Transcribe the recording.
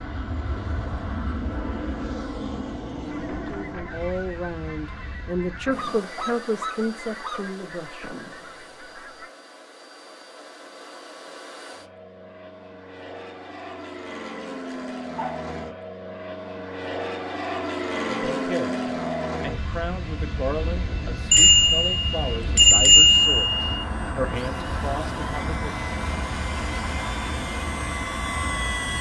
All round, and the chirp of countless insects in the brush. Crowned with a garland of sweet-smelling flowers of diverse sorts, her hands crossed upon the bush.